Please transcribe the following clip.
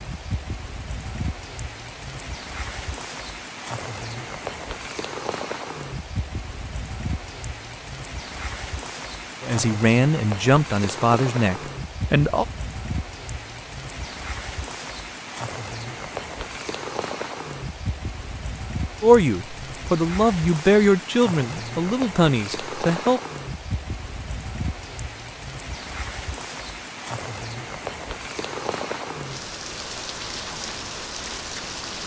As he ran and jumped on his father's neck, and implore you, for the love you bear your children, the little tunnies, to help.